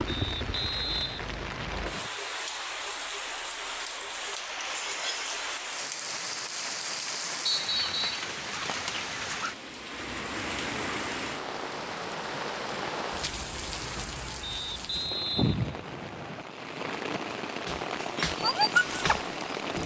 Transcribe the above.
(no speech)